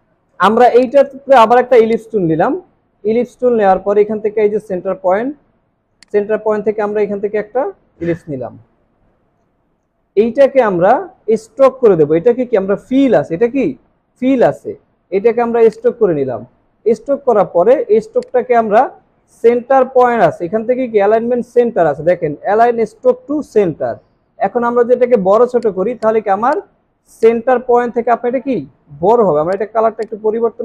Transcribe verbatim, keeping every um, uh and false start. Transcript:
আমরা এইটার উপরে আবার একটা ইলিপস টুল নিলাম। ইলিপস টুল নেওয়ার পর এখান থেকে এই যে সেন্টার পয়েন্ট, সেন্টার পয়েন্ট থেকে আমরা এখান থেকে একটা ইলিপস নিলাম। এইটাকে আমরা স্ট্রোক করে দেব। এটাকে কি আমরা ফিল আছে, এটা কি ফিল আছে, এটাকে আমরা স্ট্রোক করে নিলাম। স্ট্রোক করার পরে এই স্ট্রোকটাকে আমরা সেন্টার পয়েন্ট আছে, এখান থেকে কি অ্যালাইনমেন্ট সেন্টার আছে, দেখেন অ্যালাইন স্ট্রোক টু সেন্টার। এখন আমরা যেটাকে বড় ছোট করি তাহলে কি আমার সেন্টার পয়েন্ট থেকে আপনার এটা কি বড় হবে। আমরা এটা কালারটা একটু পরিবর্তন